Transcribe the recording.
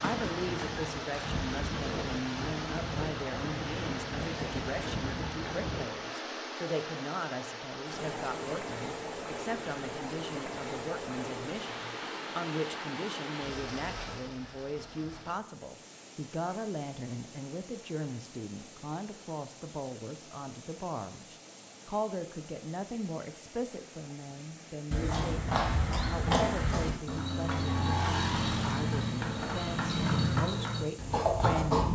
I believe that this erection must have been run up by their own hands under the direction of the two bricklayers, for they could not, I suppose, have got workmen, except on the condition of the workmen's admission, on which condition they would naturally employ as few as possible. He got a lantern and with a German student climbed across the bulwarks onto the barge. Calder could get nothing more explicit from them than this statement. However closely he questioned his student, I would fancy most grateful friend